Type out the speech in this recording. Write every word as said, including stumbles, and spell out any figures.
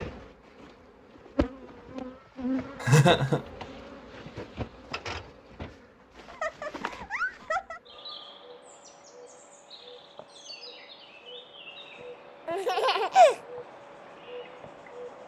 (no speech)